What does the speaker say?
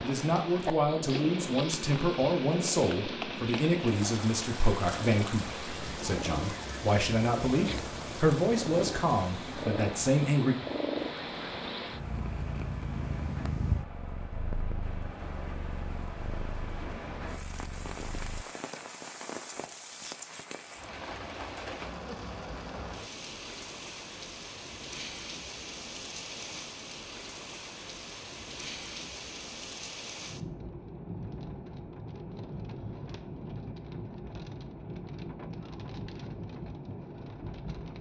It is not worthwhile to lose one's temper or one's soul for the iniquities of Mr. Pocock Vancouver, said John. Why should I not believe you? Her voice was calm, but that same angry...